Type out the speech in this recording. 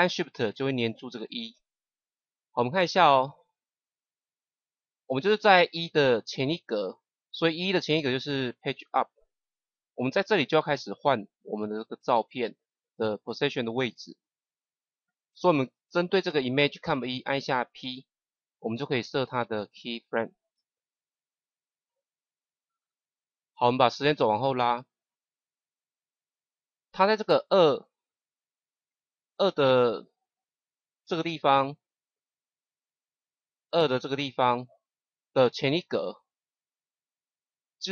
按 Shift 就会黏住这个1。好，我们看一下哦，我们就是在1的前一格，所以1的前一格就是 Page Up。我们在这里就要开始换我们的这个照片的 position 的位置。所以我们针对这个 Image Comp 1按下 P， 我们就可以设它的 Keyframe。好，我们把时间轴往后拉，它在这个2的这个地方，2的这个地方的前一格，